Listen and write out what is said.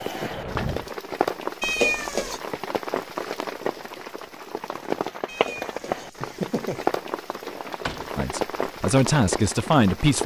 Right. As our task is to find a peaceful